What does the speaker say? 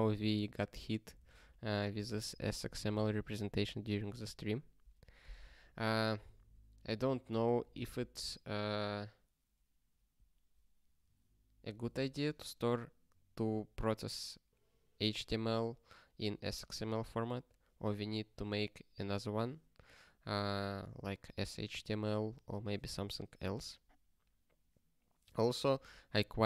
we got hit with this SXML representation during the stream. I don't know if it's a good idea to process HTML in SXML format, or we need to make another one like SHTML or maybe something else. Also, I quite